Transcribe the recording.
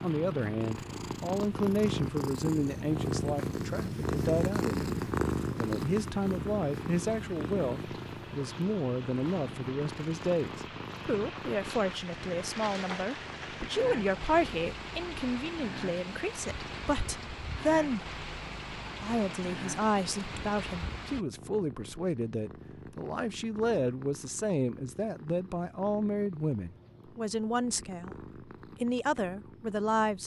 On the other hand, all inclination for resuming the anxious life of traffic had died out of him, and at his time of life, his actual wealth was more than enough for the rest of his days. Who, we are fortunately a small number, but you and your party inconveniently increase it. But then, wildly his eyes looked about him. She was fully persuaded that the life she led was the same as that led by all married women. Was in one scale. In the other were the lives